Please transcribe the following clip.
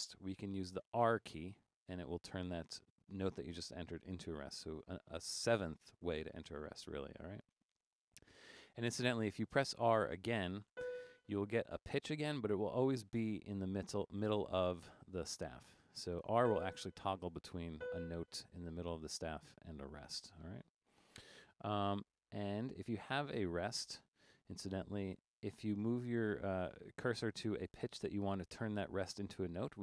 we can use the R key, and it will turn that note that you just entered into a rest. So a 7th way to enter a rest, really, all right? And incidentally, if you press R again, you'll get a pitch again, but it will always be in the middle of the staff. So R will actually toggle between a note in the middle of the staff and a rest, all right? And if you have a rest, incidentally, if you move your cursor to a pitch that you want to turn that rest into a note,